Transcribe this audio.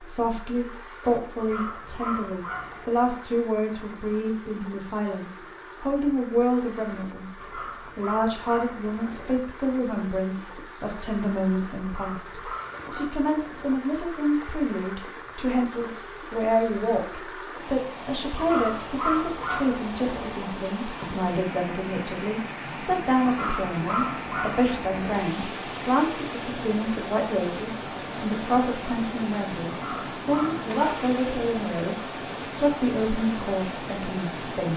softly, thoughtfully, tenderly. The last two words were breathed into the silence, holding a world of reminiscence, a large-hearted woman's faithful remembrance of tender moments in the past. She commenced the magnificent prelude to Handel's "Where'er You Walk," but as she played it, her sense of truth and justice intervened, smiled at them good naturedly, sat down at the piano, a Bechstein grand, glanced at the festoons of white roses and the cross of crimson amaryllis, then, without further preliminaries, struck the opening chord and commenced to sing.